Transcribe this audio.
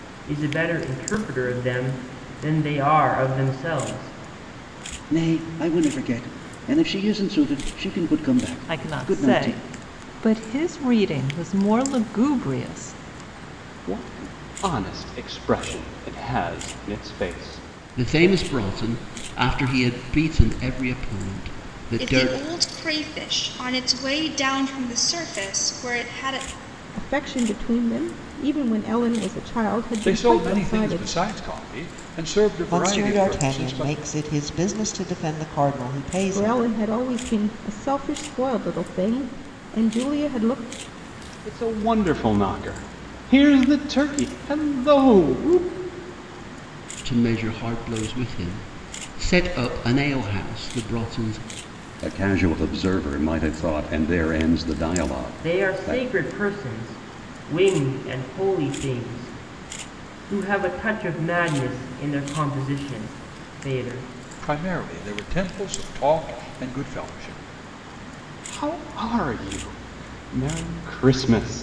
is a better interpreter of them than they are of themselves. Nay, I will never forget. And if she isn't suited, she can but come back. I cannot Good say. Night. But his reading was more lugubrious. What an honest expression it has in its face. The famous Broughton, after he had beaten every opponent, the old crayfish, on its way down from the surface, where it had affection between them, even when Ellen was a child, had been They sold many things besides coffee, and served a variety of purposes. Monsieur d'Artagnan makes it his business to defend the cardinal who pays him. Ellen had always been a selfish, spoiled little thing, and Julia had looked... It's a wonderful knocker. Here's the turkey. Hello! To measure hard blows with him, set up an alehouse, the Broughtons. A casual observer might have thought, and there ends the dialogue. They are sacred persons, winged and holy things, who have a touch of madness in their composition. Theater. Primarily, they were temples of talk and good fellowship. How are you? Merry Christmas.